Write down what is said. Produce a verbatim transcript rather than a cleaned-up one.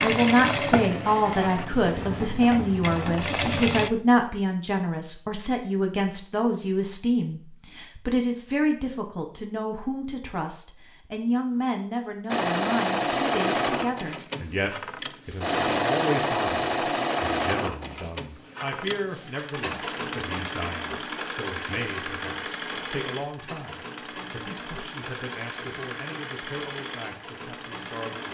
I will not say all that I could of the family you are with, because I would not be ungenerous or set you against those you esteem. But it is very difficult to know whom to trust, and young men never know their minds two days together. And yet, it has been always thought and generally done. I fear, nevertheless, that these dialogues, though it may, perhaps, take a long time, but these questions have been asked before any of the terrible facts of Captain Scarlet